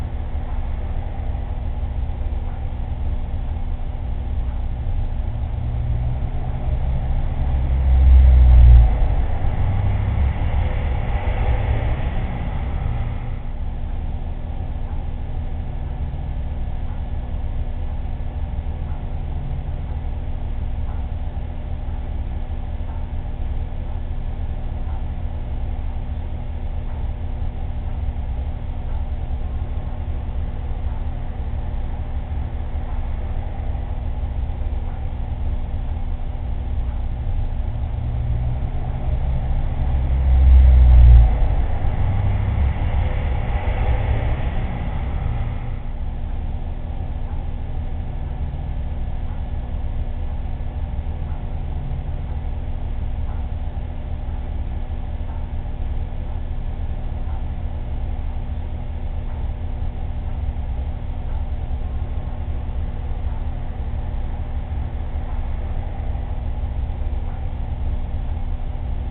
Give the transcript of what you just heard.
(no speech)